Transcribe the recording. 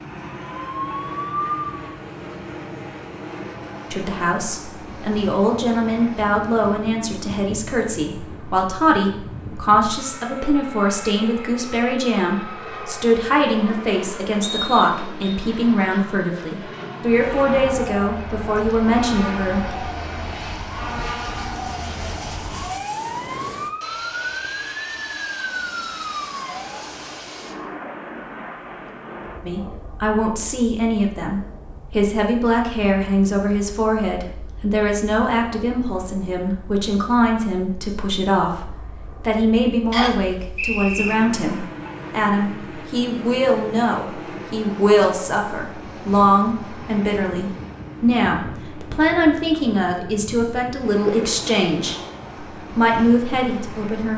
entered the house, and the old gentleman bowed low in answer to Hetty's curtsy, while Totty, conscious of a pinafore stained with gooseberry jam, stood hiding her face against the clock and peeping round furtively. 3 or 4 days ago, before you were mentioned to her, I won't see any of them. His heavy black hair hangs over his forehead, and there is no active impulse in him which inclines him to push it off, that he may be more awake to what is around him. Adam, he will know. He will suffer, long and bitterly. Now, the plan I'm thinking of is to effect a little exchange. Might move Hetty to open her